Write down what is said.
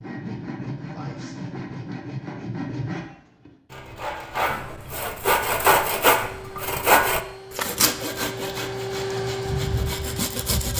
(no speech)